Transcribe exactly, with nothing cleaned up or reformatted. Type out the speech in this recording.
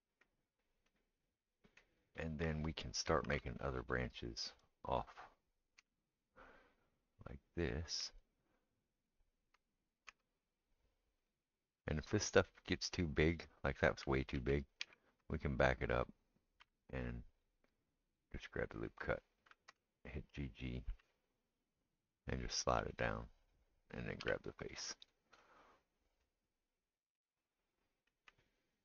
And then we can start making other branches off like this. And if this stuff gets too big, like that's way too big, we can back it up and just grab the loop cut, hit G G, and just slide it down, and then grab the face.